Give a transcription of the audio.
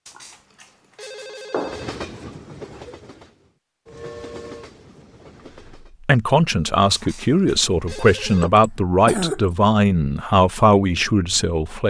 And conscience asks a curious sort of question about the right divine, how far we should sell flesh.